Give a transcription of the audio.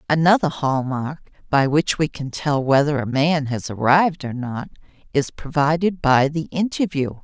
Another hallmark by which we can tell whether a man has arrived or not is provided by the interview.